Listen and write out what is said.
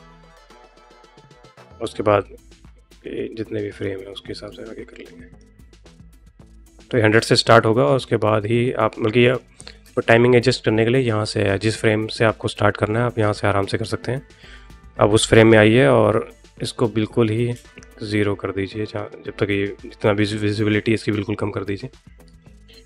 उसके बाद जितने भी फ्रेम है उसके हिसाब से आगे कर लेंगे। तो 100 से स्टार्ट होगा और उसके बाद ही आप बल्कि तो टाइमिंग एडजस्ट करने के लिए यहाँ से है, जिस फ्रेम से आपको स्टार्ट करना है आप यहाँ से आराम से कर सकते हैं। अब उस फ्रेम में आइए और इसको बिल्कुल ही 0 कर दीजिए, जब तक ये जितना भी विजिबिलिटी इसकी बिल्कुल कम कर दीजिए।